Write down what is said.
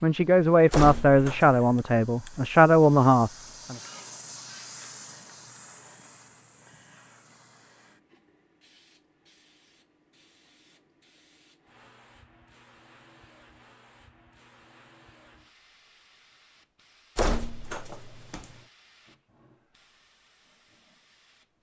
When she goes away from us, there is a shadow on the table, a shadow on the hearth.